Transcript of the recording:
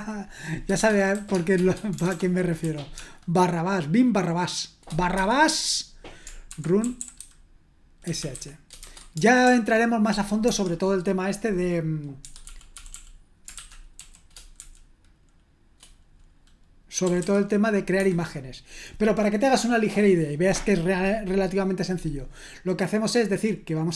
Ya sabe a quién me refiero. Barrabás, Bim Barrabás. Barrabás Run SH. Ya entraremos más a fondo sobre todo el tema este de... Sobre todo el tema de crear imágenes. Pero para que te hagas una ligera idea y veas que es relativamente sencillo, lo que hacemos es decir que vamos